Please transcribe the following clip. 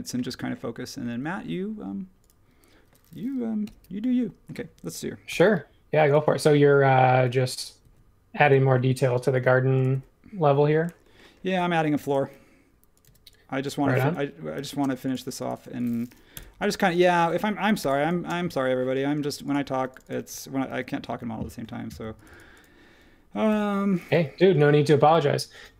and just kind of focus. And then Matt, you do you. Okay, let's see here. Sure. Yeah, go for it. So you're just adding more detail to the garden level here? Yeah, I'm adding a floor. I just want to I just want to finish this off, and I just kind of, yeah, if I'm sorry everybody. I'm just, when I talk, I can't talk and model at the same time, so hey dude, no need to apologize.